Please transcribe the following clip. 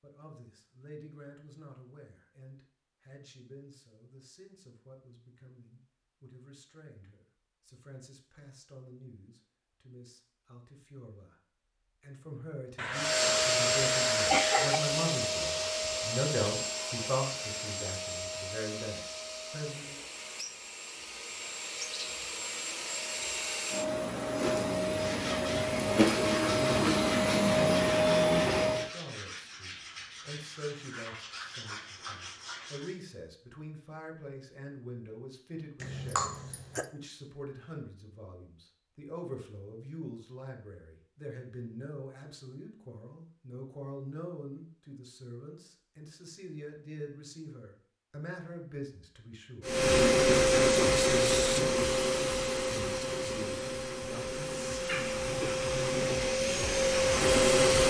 But of this Lady Grant was not aware, and had she been so, the sense of what was becoming would have restrained her. Sir Francis passed on the news to Miss Altifiorla, and from her it had what my mother did. No doubt she thought this was acting to the very best. And so she lost so much time. A recess between fireplace and window was fitted with shelves, which supported hundreds of volumes. The overflow of Yule's library. There had been no absolute quarrel, no quarrel known to the servants, and Cecilia did receive her. A matter of business, to be sure.